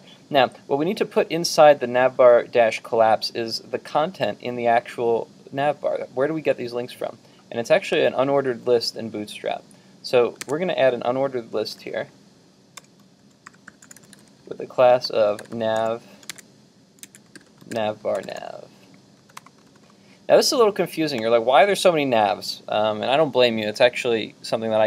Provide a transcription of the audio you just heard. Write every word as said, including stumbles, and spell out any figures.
Now, what we need to put inside the navbar-collapse is the content in the actual navbar. Where do we get these links from? And it's actually an unordered list in Bootstrap. So we're going to add an unordered list here with a class of nav navbar nav. Now this is a little confusing. You're like, why are there so many navs? Um, and I don't blame you. It's actually something that I